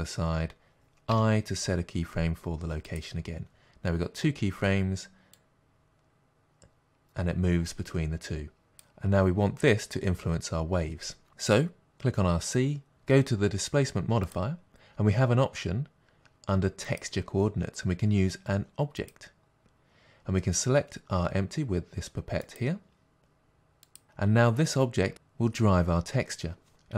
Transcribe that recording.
side, I to set a keyframe for the location again. Now we've got 2 keyframes and it moves between the 2. And now we want this to influence our waves. So click on our C, go to the displacement modifier, and we have an option under texture coordinates, and we can use an object. And we can select our empty with this pipette here. And now this object will drive our texture.